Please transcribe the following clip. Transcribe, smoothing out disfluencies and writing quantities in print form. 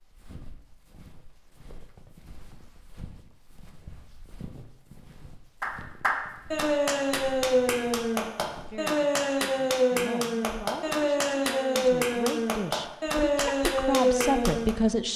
Separate because it's